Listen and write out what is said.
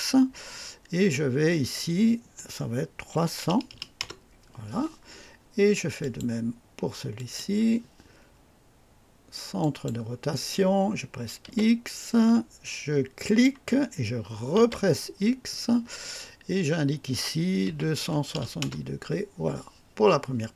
et je vais ici, ça va être 300, voilà, et je fais de même pour celui-ci, centre de rotation, je presse X, je clique et je represse X, et j'indique ici 270 degrés, voilà, pour la première